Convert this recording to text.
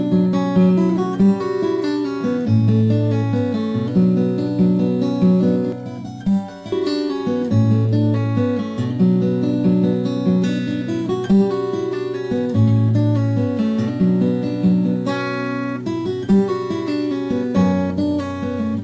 (no speech)